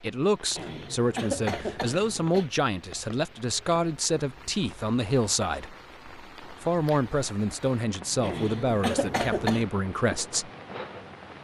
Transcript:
It looks, Sir Richmond said, as though some old giantess had left a discarded set of teeth on the hillside. Far more impressive than Stonehenge itself were the barrows that capped the neighboring crests.